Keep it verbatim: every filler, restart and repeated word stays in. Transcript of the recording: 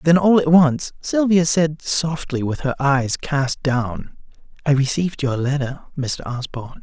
Then all at once, Sylvia said softly with her eyes cast down, "I received your letter, Mister Osborne."